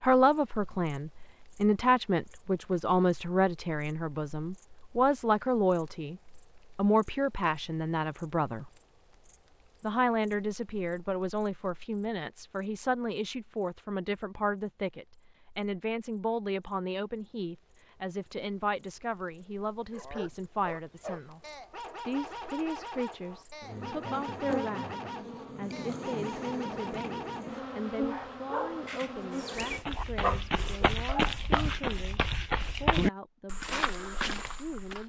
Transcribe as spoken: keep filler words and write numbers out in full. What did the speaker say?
Her love of her clan, an attachment which was almost hereditary in her bosom, was, like her loyalty, a more pure passion than that of her brother. The Highlander disappeared, but it was only for a few minutes, for he suddenly issued forth from a different part of the thicket, and advancing boldly upon the open heath, as if to invite discovery, he leveled his piece and fired at the sentinel. These hideous creatures took off their wraps, as if they intended to bathe, and then clawing open the grassy threads with their long skinny fingers, pulled out the bones and threw them